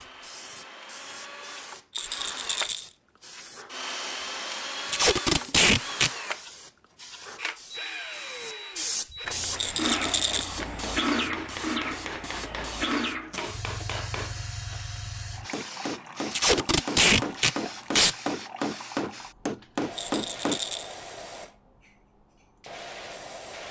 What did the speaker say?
(no speech)